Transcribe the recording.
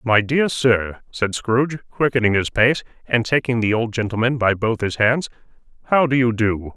"My dear sir," said Scrooge, quickening his pace, and taking the old gentleman by both his hands, "how do you do?